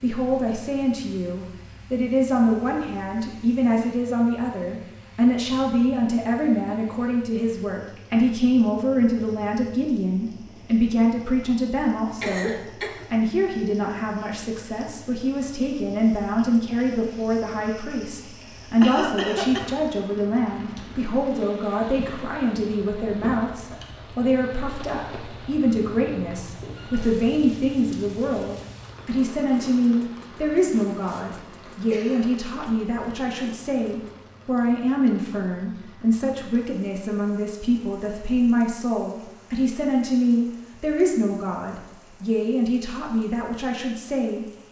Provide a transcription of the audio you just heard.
Behold, I say unto you, that it is on the one hand, even as it is on the other, and it shall be unto every man according to his work. And he came over into the land of Gideon, and began to preach unto them also. And here he did not have much success, for he was taken and bound and carried before the high priest, and also the chief judge over the land. Behold, O God, they cry unto thee with their mouths, while they are puffed up, even to greatness, with the vain things of the world. But he said unto me, There is no God. Yea, and he taught me that which I should say, for I am infirm, and such wickedness among this people doth pain my soul. And he said unto me, There is no God. Yea, and he taught me that which I should say,